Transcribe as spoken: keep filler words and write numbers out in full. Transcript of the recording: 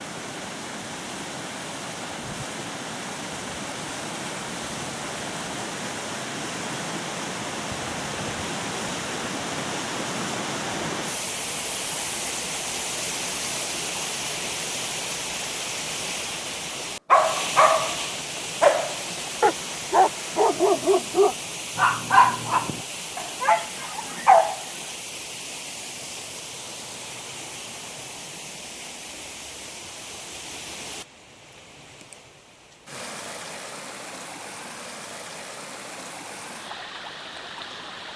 (no speech)